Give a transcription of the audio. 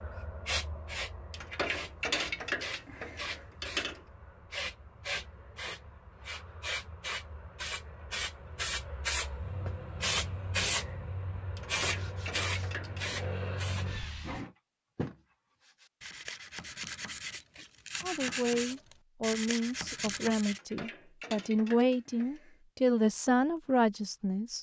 Other way or means of remedy, but in waiting till the Sun of Righteousness